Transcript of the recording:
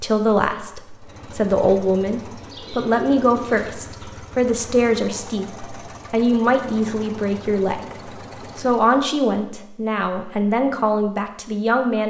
"Till the last," said the old woman. "But let me go first, for the stairs are steep, and you might easily break your leg." So on she went, now and then calling back to the young man